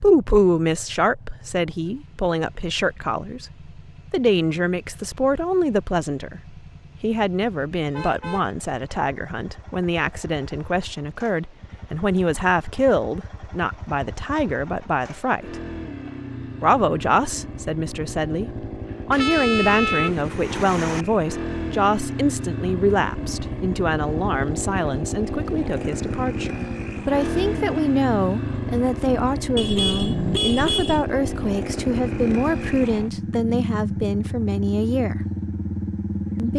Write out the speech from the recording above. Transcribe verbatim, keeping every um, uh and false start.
"Pooh-pooh, Miss Sharp," said he, pulling up his shirt collars. "The danger makes the sport only the pleasanter." He had never been but once at a tiger hunt, when the accident in question occurred, and when he was half killed, not by the tiger, but by the fright. "Bravo, Joss," said Mister Sedley. On hearing the bantering of which well-known voice, Joss instantly relapsed into an alarmed silence and quickly took his departure. "But I think that we know, and that they ought to have known, enough about earthquakes to have been more prudent than they have been for many a year.